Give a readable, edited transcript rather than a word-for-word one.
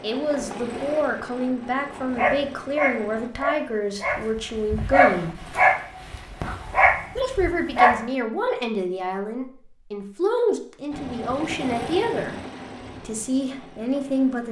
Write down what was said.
It was the boar coming back from the big clearing where the tigers were chewing gum. This river begins near one end of the island and flows into the ocean at the other. To see anything but the